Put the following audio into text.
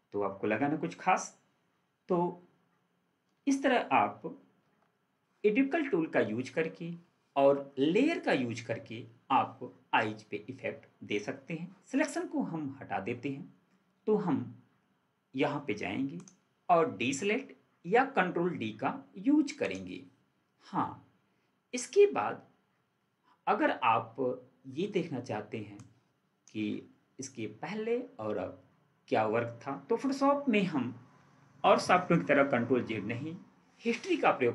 तो आपको लगा ना कुछ खास। तो इस तरह आप एडिबल टूल का यूज करके और लेयर का यूज करके आप आइज पे इफेक्ट दे सकते हैं। सिलेक्शन को हम हटा देते हैं, तो हम यहाँ पे जाएंगे और डीसेलेक्ट या कंट्रोल डी का यूज करेंगे। हाँ, इसके बाद अगर आप ये देखना चाहते हैं कि इसके पहले और अब क्या वर्क था, तो फोटोशॉप में हम और सॉफ्टवेयर की तरह कंट्रोल जेड नहीं, हिस्ट्री का प्रयोग